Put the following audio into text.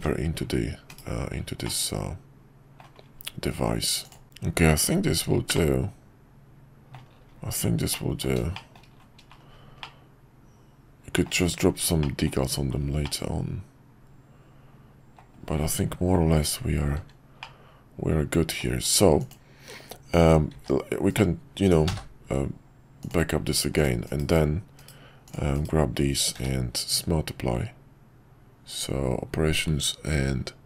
into this device. Okay, I think this will do. You could just drop some decals on them later on, but I think more or less we are good here. So we can, you know, back up this again and then grab these and multiply. So operations and